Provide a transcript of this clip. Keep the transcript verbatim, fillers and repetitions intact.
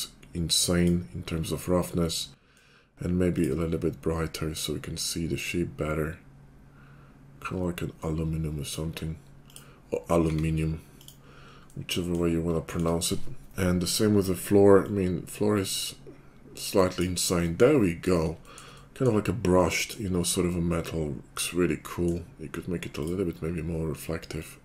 insane in terms of roughness, and maybe a little bit brighter so we can see the shape better. Kind of like an aluminum or something, or aluminium, whichever way you want to pronounce it. And the same with the floor. I mean, floor is slightly insane. There we go. Kind of like a brushed, you know, sort of a metal. Looks really cool. You could make it a little bit maybe more reflective.